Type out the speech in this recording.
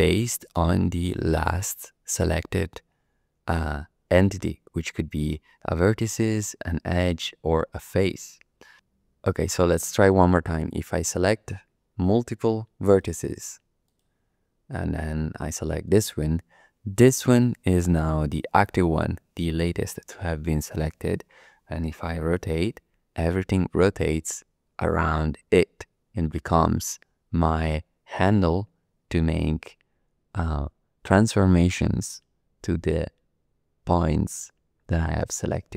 based on the last selected entity, which could be a vertices, an edge, or a face. Okay, so let's try one more time. If I select multiple vertices and then I select this one is now the active one, the latest to have been selected. And if I rotate, everything rotates around it and becomes my handle to make transformations to the points that I have selected.